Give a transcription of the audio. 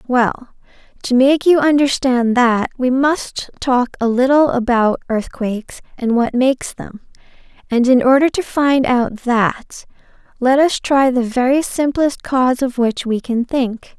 Well, to make you understand that, we must talk a little about earthquakes and what makes them. And in order to find out that, let us try the very simplest cause of which we can think.